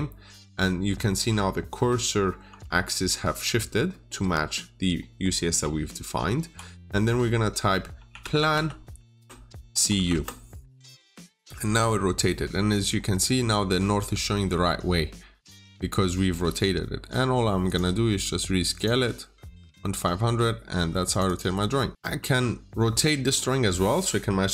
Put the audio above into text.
and you can see now the cursor axis have shifted to match the UCS that we've defined. And then we're gonna type plan CU, and now it rotated, and as you can see now the north is showing the right way because we've rotated it. And all I'm gonna do is just rescale it on 500, and that's how I rotate my drawing. I can rotate this drawing as well, so I can match